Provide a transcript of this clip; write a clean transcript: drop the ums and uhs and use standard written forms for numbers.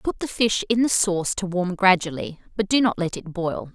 Put the fish in the sauce to warm gradually, but do not let it boil.